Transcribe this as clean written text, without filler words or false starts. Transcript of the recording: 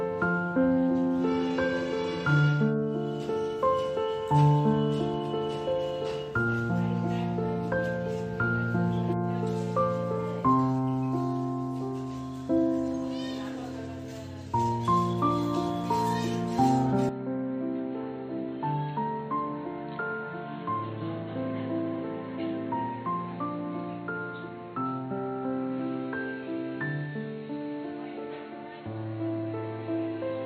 (no speech)